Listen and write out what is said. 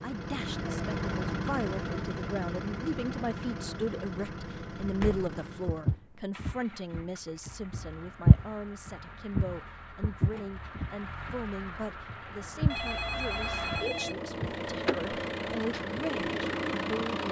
I dashed the spectacles violently to the ground, and leaping to my feet stood erect in the middle of the floor, confronting Mrs. Simpson with my arms set akimbo and grinning and foaming, but at the same time utterly speechless with terror and with rage.